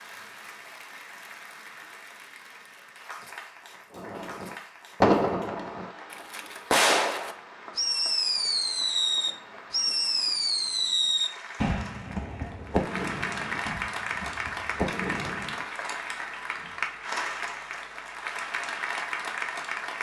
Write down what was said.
(no speech)